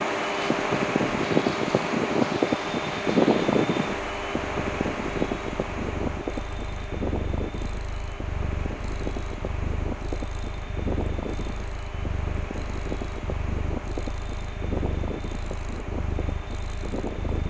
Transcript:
(no speech)